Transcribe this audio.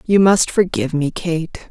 You must forgive me, Kate.